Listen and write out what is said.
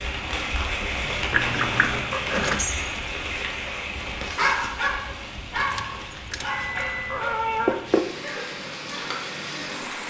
(no speech)